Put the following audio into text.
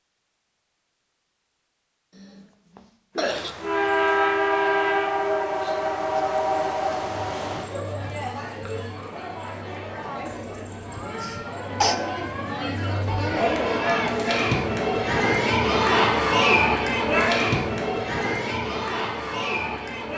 (no speech)